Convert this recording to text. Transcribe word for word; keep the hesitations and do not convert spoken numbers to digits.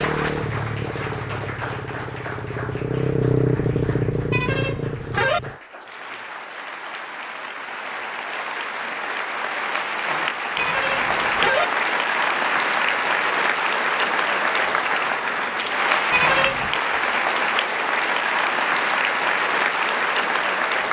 (no speech)